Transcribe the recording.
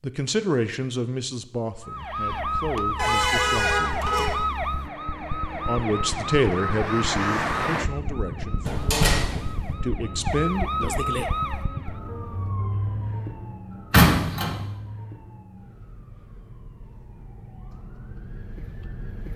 The considerations of Mrs. Boffin had clothed Mr. Shelton, on which the tailor had received personal direction from Roland to expend